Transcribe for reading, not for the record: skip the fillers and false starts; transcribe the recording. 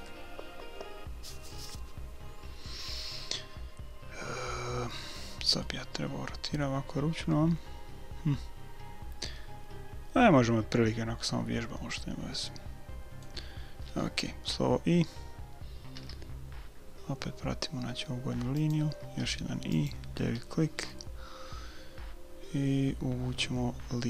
Zabiję Trevora Tiram ako ručno. A možemo otprilike onako samo vježbamo što ima veze. Ok, slovo I. Opet pratimo znači ovu gornju liniju. Još jedan I, ljevi klik. I uvučemo liniju.